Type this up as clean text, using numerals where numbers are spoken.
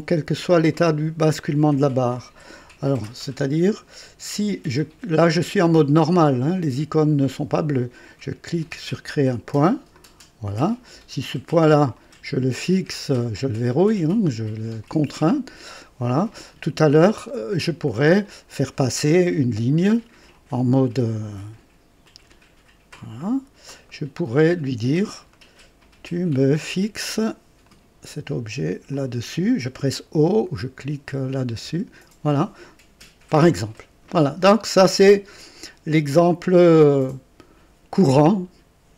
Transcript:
quel que soit l'état du basculement de la barre. Alors, c'est-à-dire, là je suis en mode normal, hein, les icônes ne sont pas bleues. Je clique sur créer un point, voilà. Si ce point-là, je le fixe, je le verrouille, hein, je le contrains. Voilà. Tout à l'heure, je pourrais faire passer une ligne en mode... voilà. Je pourrais lui dire, tu me fixes cet objet là-dessus. Je presse O ou je clique là-dessus. Voilà, par exemple. Voilà, donc ça c'est l'exemple courant